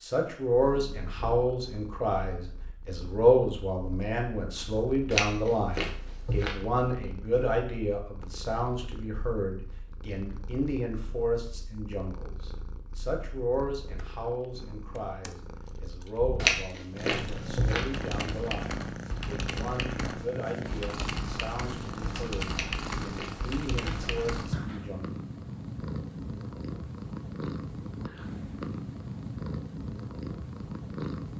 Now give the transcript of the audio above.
Such roars and howls and cries as arose while the man went slowly down the line gave one a good idea of the sounds to be heard in Indian forests and jungles. Such roars and howls and cries as arose while the man went slowly down the line gave one a good idea of the sounds to be heard in Indian forests and jungles.